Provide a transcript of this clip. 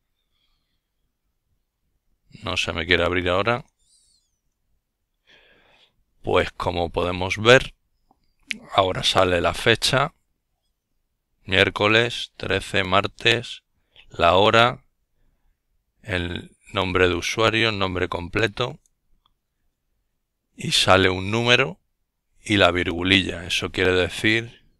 No se me quiere abrir ahora. Pues como podemos ver, ahora sale la fecha, miércoles 13, martes, la hora, el nombre de usuario, el nombre completo, y sale un número y la virgulilla. Eso quiere decir